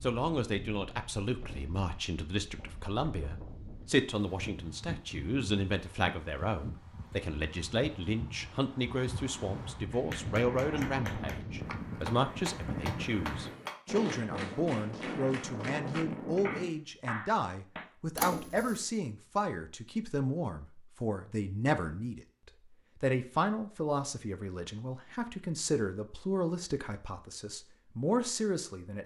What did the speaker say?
so long as they do not absolutely march into the District of Columbia, sit on the Washington statues and invent a flag of their own, they can legislate, lynch, hunt Negroes through swamps, divorce, railroad, and rampage, as much as ever they choose. Children are born, grow to manhood, old age, and die without ever seeing fire to keep them warm, for they never need it. That a final philosophy of religion will have to consider the pluralistic hypothesis more seriously than it